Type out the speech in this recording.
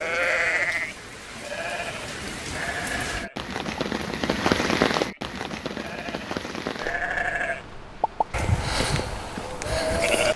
(no speech)